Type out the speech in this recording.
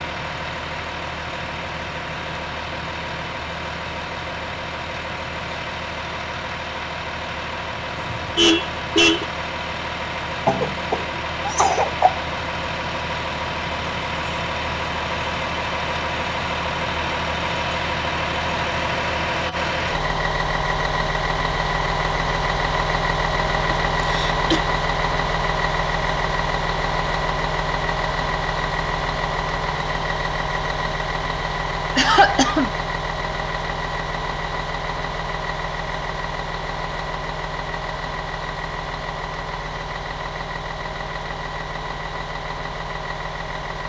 (no speech)